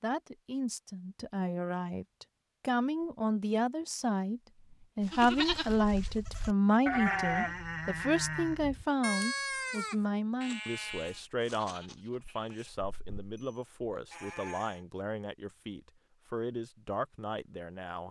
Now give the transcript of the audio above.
that instant I arrived, coming on the other side, and having alighted from my litter, the first thing I found was my monkey. This way, straight on, you would find yourself in the middle of a forest with a lion glaring at your feet, for it is dark night there now,